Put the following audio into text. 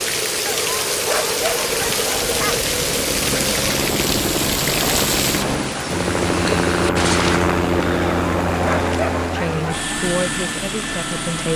Training coordinates every step has been taken.